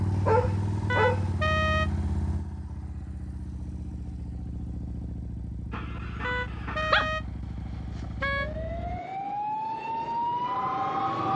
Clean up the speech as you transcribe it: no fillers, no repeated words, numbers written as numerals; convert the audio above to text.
(no speech)